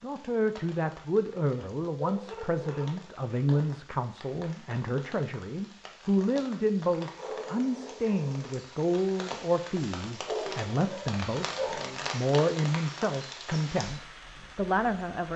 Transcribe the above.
Daughter to that good Earl, once President of England's Council and her Treasury, who lived in both unstained with gold or fees, and left them both more in himself content. The latter, however,